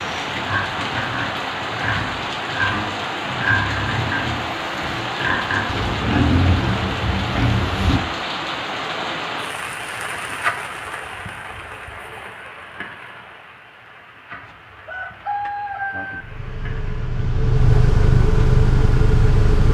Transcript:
(no speech)